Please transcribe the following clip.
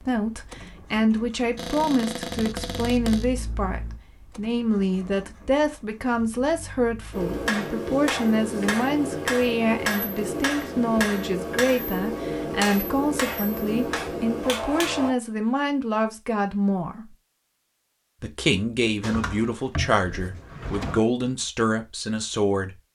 note, and which I promised to explain in this part, namely that death becomes less hurtful in proportion as the mind's clear and distinct knowledge is greater, and consequently in proportion as the mind loves God more. The king gave him a beautiful charger with golden stirrups and a sword,